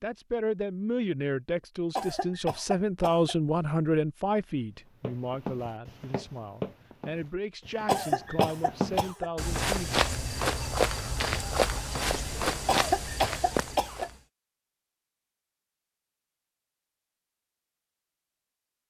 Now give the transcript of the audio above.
That's better than millionaire Dexter's distance of 7,105 feet, remarked the lad with a smile. And it breaks Jackson's climb of 7,000 feet.